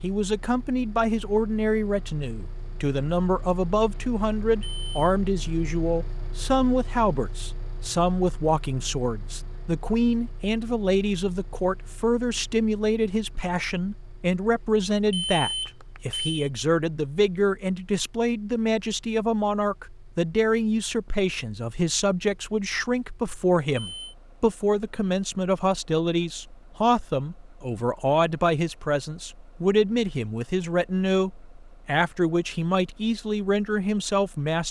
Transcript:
He was accompanied by his ordinary retinue, to the number of above 200, armed as usual, some with halberds, some with walking swords. The queen and the ladies of the court further stimulated his passion, and represented that, if he exerted the vigor and displayed the majesty of a monarch, the daring usurpations of his subjects would shrink before him. Before the commencement of hostilities, Hotham, overawed by his presence, would admit him with his retinue, after which he might easily render himself master